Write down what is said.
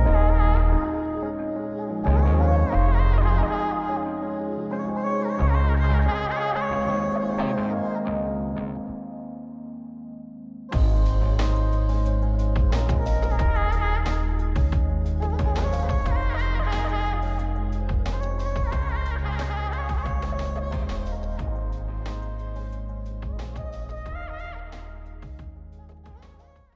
(no speech)